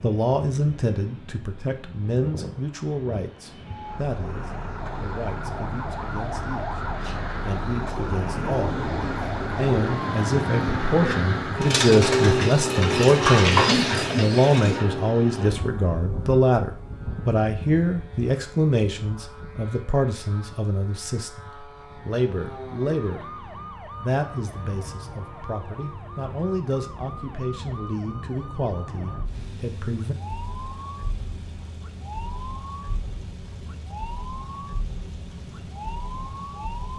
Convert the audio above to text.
The law is intended to protect men's mutual rights, that is, the rights of each against each, and each against all, and, as if a proportion could exist with less than 4 terms, the lawmakers always disregard the latter. But I hear the exclamations of the partisans of another system. Labor, labor. That is the basis of property. Not only does occupation lead to equality, it prevents